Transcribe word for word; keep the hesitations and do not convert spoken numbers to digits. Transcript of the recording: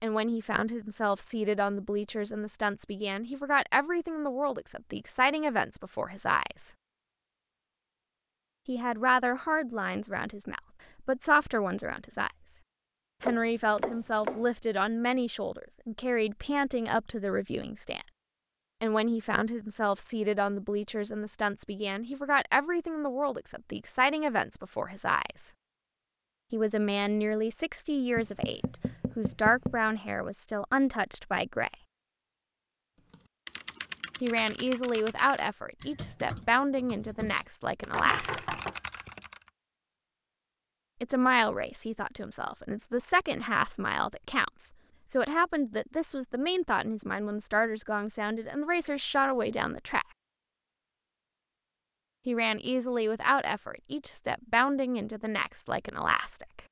And when he found himself seated on the bleachers and the stunts began, he forgot everything in the world except the exciting events before his eyes. He had rather hard lines around his mouth, but softer ones around his eyes. Henry felt himself lifted on many shoulders and carried panting up to the reviewing stand. And when he found himself seated on the bleachers and the stunts began, he forgot everything in the world except the exciting events before his eyes. He was a man nearly sixty years of age, whose dark brown hair was still untouched by gray. He ran easily without effort, each step bounding into the next like an elastic. It's a mile race, he thought to himself, and it's the second half mile that counts. So it happened that this was the main thought in his mind when the starter's gong sounded and the racers shot away down the track. He ran easily without effort, each step bounding into the next like an elastic.